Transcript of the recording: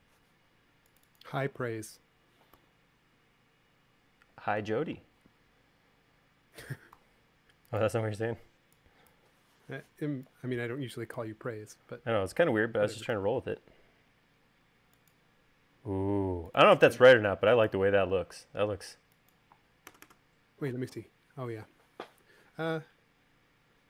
High praise. Hi, Jody. Oh, that's not what you're saying? I mean, I don't usually call you praise, but... I know, it's kind of weird, but I was just trying to roll with it. Ooh. I don't know if that's right or not, but I like the way that looks. That looks... Wait, let me see. Oh, yeah.